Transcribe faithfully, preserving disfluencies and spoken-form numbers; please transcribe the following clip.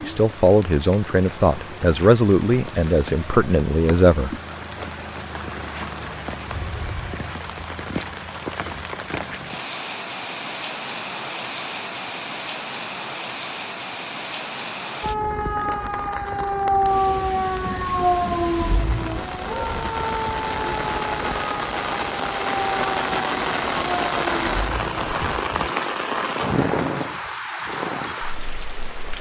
He still followed his own train of thought, as resolutely and as impertinently as ever.